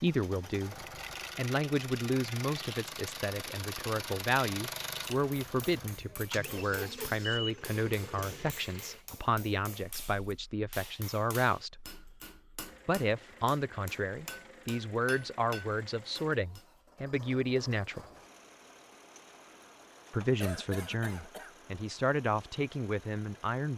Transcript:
Either will do, and language would lose most of its aesthetic and rhetorical value were we forbidden to project words primarily connoting our affections upon the objects by which the affections are aroused. But if, on the contrary, these words are words of sorting, ambiguity is natural. Provisions for the journey, and he started off taking with him an iron